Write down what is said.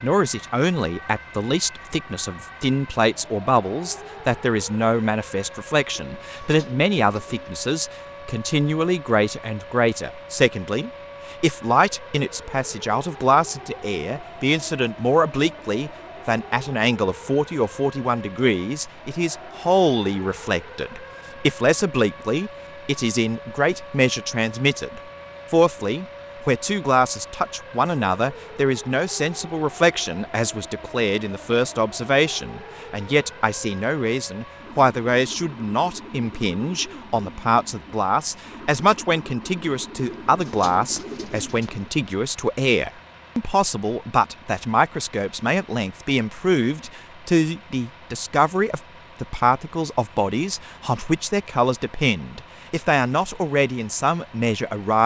Nor is it only at the least thickness of thin plates or bubbles that there is no manifest reflection, but at many other thicknesses continually greater and greater. Secondly, if light in its passage out of glass into air be incident more obliquely than at an angle of 40 or 41 degrees, it is wholly reflected. If less obliquely, it is in great measure transmitted. Fourthly, where two glasses touch one another, there is no sensible reflection, as was declared in the first observation, and yet I see no reason why the rays should not impinge on the parts of glass as much when contiguous to other glass as when contiguous to air. Impossible but that microscopes may at length be improved to the discovery of the particles of bodies on which their colours depend, if they are not already in some measure arrived